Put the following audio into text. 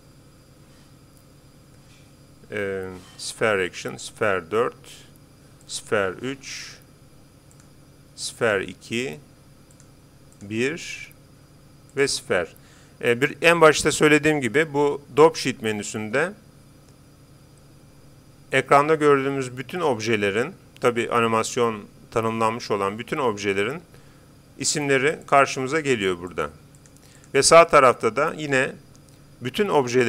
Sphere Action, Sphere 4, Sphere 3, Sphere 2, 1 ve Sphere. En başta söylediğim gibi bu Dope Sheet menüsünde ekranda gördüğümüz bütün objelerin, tabi animasyon tanımlanmış olan bütün objelerin isimleri karşımıza geliyor burada. Ve sağ tarafta da yine bütün objelerin